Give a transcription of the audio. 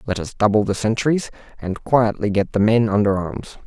Let us double the sentries, and quietly get the men under arms.